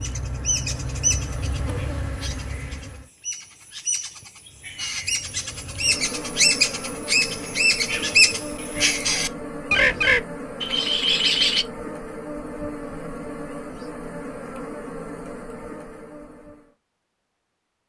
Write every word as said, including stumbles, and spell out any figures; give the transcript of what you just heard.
(no speech)